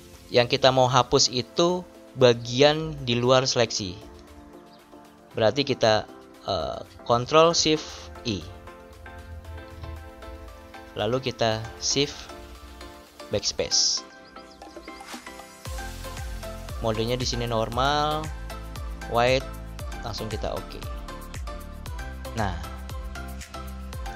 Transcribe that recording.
Yang kita mau hapus itu bagian di luar seleksi. Berarti kita Ctrl Shift I. Lalu kita Shift Backspace. Modenya di sini normal, white, langsung kita oke. Nah,